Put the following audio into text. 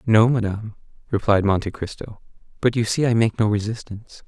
"No, madame," replied Monte Cristo, "but you see I make no resistance."